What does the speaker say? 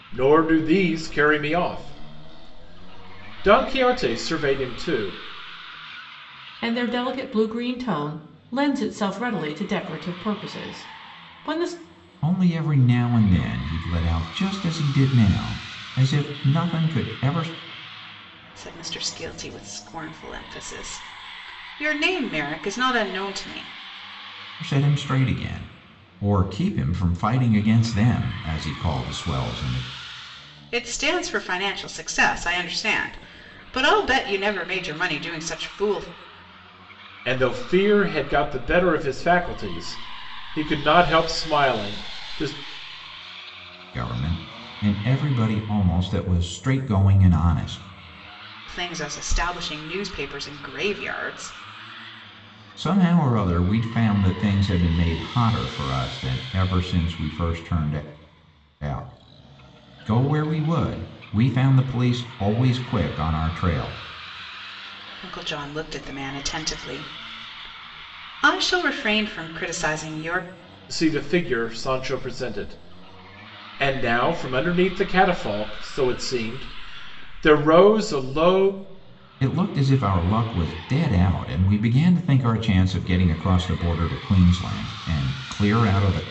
nor do these carry me off." Don Quixote surveyed him too, and their delicate blue-green tone lends itself readily to decorative purposes. Only every now and then he'd let out just as he did now, as if nothing could ever... said Mr. Skeelty with scornful emphasis. "Your name, Merrick, is not unknown to me." Set him straight again, or keep him from fighting against them, as he called the swells in it. "It stands for financial success, I understand, but I'll bet you never made your money doing such fool..." And though fear had got the better of his faculties, he could not help smiling. Government, and everybody almost that was straight-going and honest. Things as establishing newspapers in graveyards. Somehow or other, we'd found that things had been made hotter for us than ever since we first turned out. Go where we would, we found the police always quick on our trail. Uncle John looked at the man attentively. "I shall refrain from criticizing your..." See the figure Sancho presented. And now, from underneath the catafalque, so it seemed, there rose a low... It looked as if our luck was dead out, and we began to think our chance of getting across the border to Queensland and clear out of the